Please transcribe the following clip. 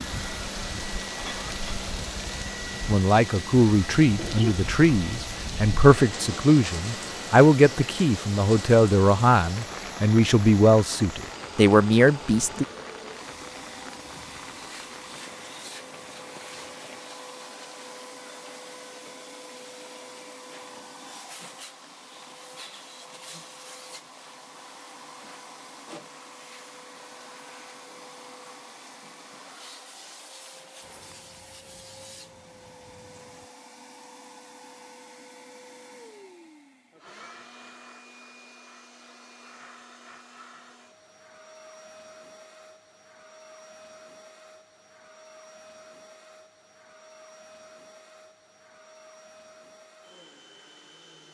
When like a cool retreat under the trees and perfect seclusion, I will get the key from the Hotel de Rohan, and we shall be well suited. They were mere beastly...